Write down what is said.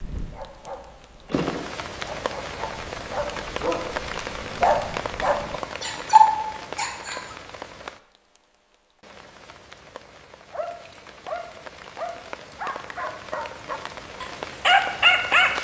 (no speech)